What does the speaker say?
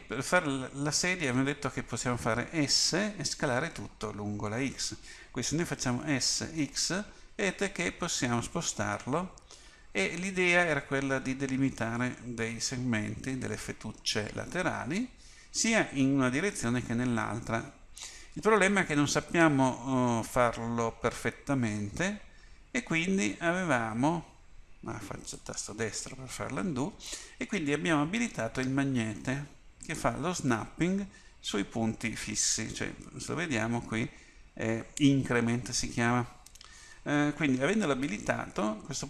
Per fare la serie abbiamo detto che possiamo fare S e scalare tutto lungo la X. Quindi se noi facciamo SX, vedete che possiamo spostarlo, e l'idea era quella di delimitare dei segmenti, delle fettucce laterali, sia in una direzione che nell'altra. Il problema è che non sappiamo farlo perfettamente, e quindi avevamo, faccio il tasto destro per fare l'undo, e quindi abbiamo abilitato il magnete che fa lo snapping sui punti fissi, cioè se lo vediamo qui increment si chiama. Quindi avendolo abilitato, a questo